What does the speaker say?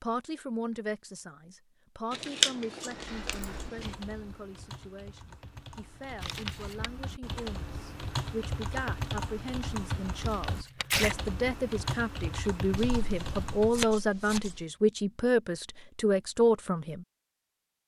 partly from want of exercise, partly from reflections on his present melancholy situation, he fell into a languishing illness, which begat apprehensions in Charles, lest the death of his captive should bereave him of all those advantages which he purposed to extort from him.